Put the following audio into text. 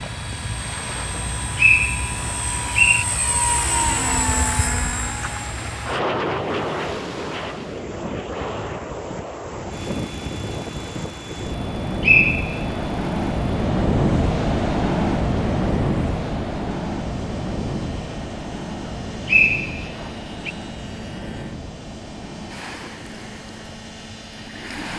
(no speech)